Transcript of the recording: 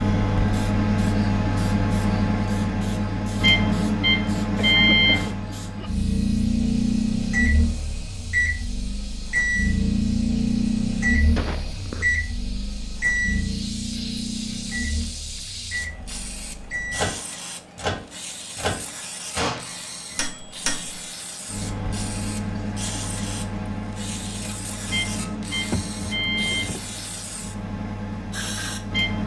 (no speech)